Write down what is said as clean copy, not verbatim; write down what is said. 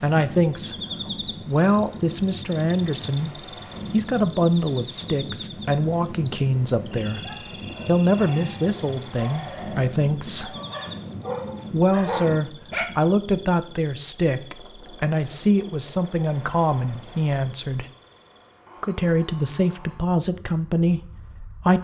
And I thinks, well, this Mr. Anderson, he's got a bundle of sticks and walking canes up there. He'll never miss this old thing, I thinks. Well, sir, I looked at that there stick, and I see it was something uncommon, he answered. Secretary to the Safe Deposit Company. I